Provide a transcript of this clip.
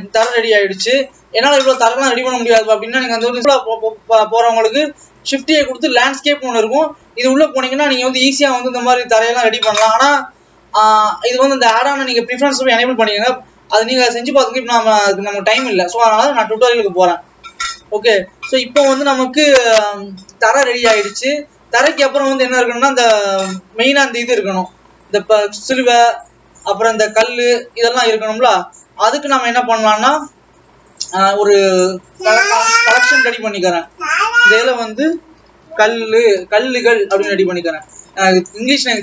தர ரெடி ஆயிடுச்சு. என்னால் இவ்வளோ தரலாம் ரெடி பண்ண முடியாது அப்படின்னா நீங்கள் அந்த போகிறவங்களுக்கு ஷிஃப்டியை கொடுத்து லேண்ட்ஸ்கேப் ஒன்று இருக்கும். இது உள்ளே போனீங்கன்னா நீங்கள் வந்து ஈஸியாக வந்து இந்த மாதிரி தரையெல்லாம் ரெடி பண்ணலாம். ஆனால் இது வந்து இந்த ஆடான நீங்கள் ப்ரிஃபரன்ஸ் போய் எனேபிள் பண்ணிக்கோங்க. அது நீங்கள் செஞ்சு பார்த்துங்க. இப்போ நமக்கு டைம் இல்லை. ஸோ அதனால் நான் டுட்டோரியலுக்கு போகிறேன். ஓகே, ஸோ இப்போ வந்து நமக்கு தர ரெடி ஆகிடுச்சு. தரைக்கு அப்புறம் வந்து என்ன இருக்கணும்னா இந்த மெயினாக அந்த இது இருக்கணும், இந்த சிலுவை அப்புறம் இந்த கல் இதெல்லாம் இருக்கணும்ல. அதுக்கு நம்ம என்ன பண்ணலாம்னா ஒரு கலெக்ஷன் ரெடி பண்ணிக்கிறேன். இந்த இதில் வந்து கல்லுகள் அப்படின்னு ரெடி பண்ணிக்கிறேன். இங்கிலீஷ்